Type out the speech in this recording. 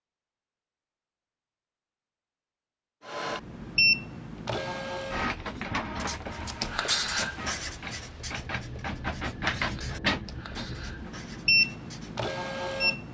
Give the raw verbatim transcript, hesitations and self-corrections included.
(no speech)